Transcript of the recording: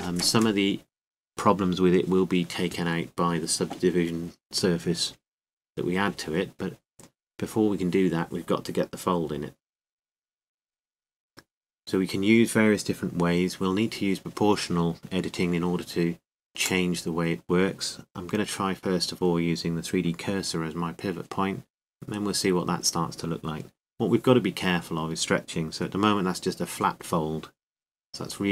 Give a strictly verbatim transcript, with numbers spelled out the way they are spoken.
Um, some of the problems with it will be taken out by the subdivision surface that we add to it, but before we can do that we've got to get the fold in it. So we can use various different ways. We'll need to use proportional editing in order to change the way it works. I'm going to try first of all using the three D cursor as my pivot point, and then we'll see what that starts to look like. What we've got to be careful of is stretching, so at the moment that's just a flat fold, so that's really